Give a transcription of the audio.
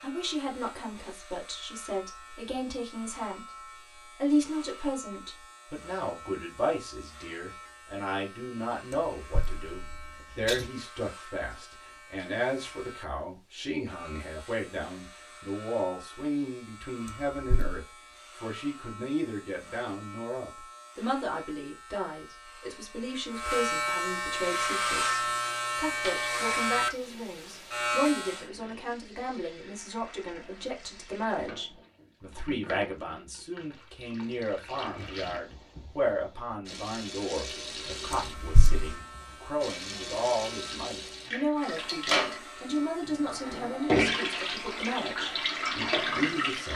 "I wish you had not come, Cuthbert," she said, again taking his hand. "At least not at present." "But now good advice is dear, and I do not know what to do." There he stuck fast, and as for the cow, she hung halfway down the wall, swinging between heaven and earth, for she could neither get down nor up. The mother, I believe, died. It was believed she was poisoned for having betrayed secrets. Cuthbert, walking back to his rooms, wondered if it was on account of the gambling that Mrs. Octagon objected to the marriage. The three vagabonds soon came near a farmyard, where, upon the barn door, a cock was sitting, crowing with all his might. "You know I love people, and your mother does not seem to have any excuse for the marriage."